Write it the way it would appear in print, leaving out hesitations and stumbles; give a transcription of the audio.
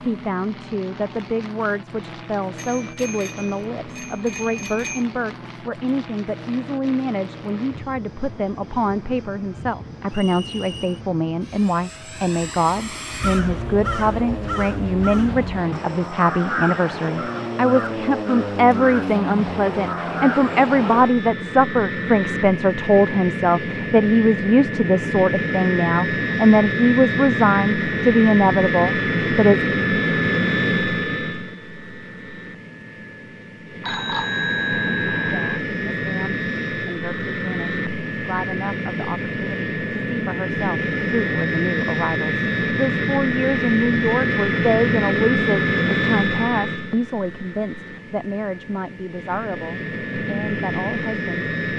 He found, too, that the big words which fell so glibly from the lips of the great Bert and Bert were anything but easily managed when he tried to put them upon paper himself. I pronounce you a faithful man and wife, and may God, in His good providence, grant you many returns of this happy anniversary. I was kept from everything unpleasant and from everybody that suffered. Frank Spencer told himself that he was used to this sort of thing now, and that he was resigned to the inevitable. But as glad enough of the opportunity to see for herself who were the new arrivals. Those 4 years in New York were vague and elusive as time passed, easily convinced that marriage might be desirable, and that all husbands